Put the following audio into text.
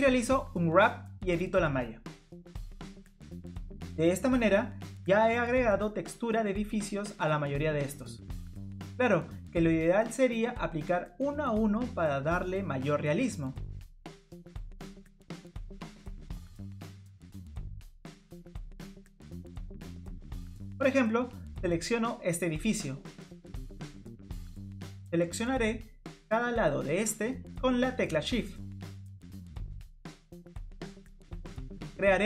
Realizo un wrap y edito la malla. De esta manera ya he agregado textura de edificios a la mayoría de estos. Claro que lo ideal sería aplicar uno a uno para darle mayor realismo. Por ejemplo, selecciono este edificio. Seleccionaré cada lado de este con la tecla Shift. Crearé